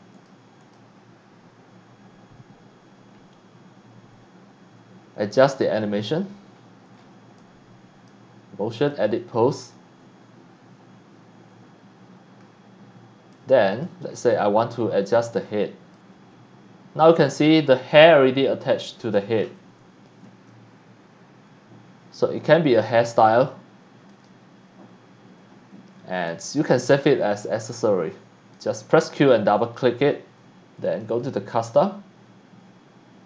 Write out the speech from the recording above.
Adjust the animation, motion, edit pose. Then let's say I want to adjust the head. Now you can see the hair already attached to the head. So it can be a hairstyle, and you can save it as accessory. Just press Q and double click it, then go to the custom,